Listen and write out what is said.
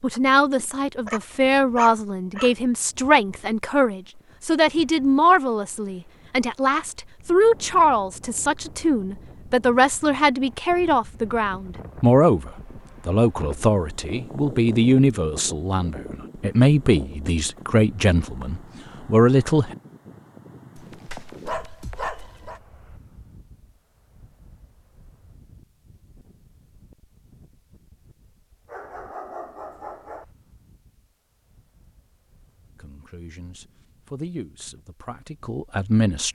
But now the sight of the fair Rosalind gave him strength and courage, so that he did marvelously, and at last threw Charles to such a tune that the wrestler had to be carried off the ground. Moreover, the local authority will be the universal landowner. It may be these great gentlemen were a little... conclusions for the use of the practical administration.